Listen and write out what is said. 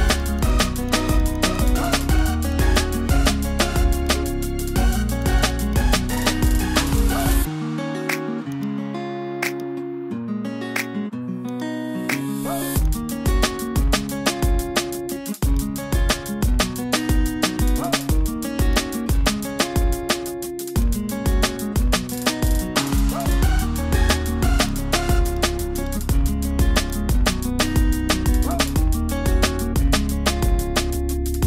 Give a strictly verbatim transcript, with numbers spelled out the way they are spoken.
(no speech)